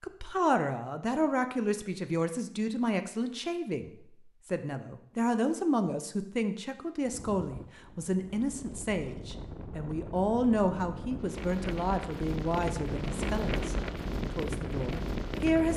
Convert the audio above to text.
Kapara, that oracular speech of yours is due to my excellent shaving, said Nello. There are those among us who think Cecco d'Ascoli was an innocent sage, and we all know how he was burnt alive for being wiser than his fellows. Towards the door. Here has